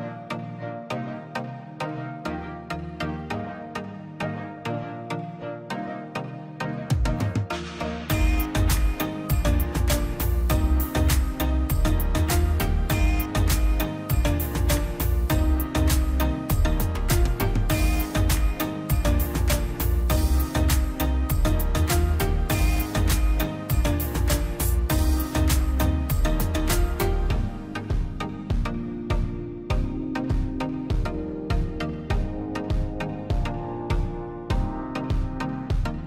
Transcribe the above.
(no speech)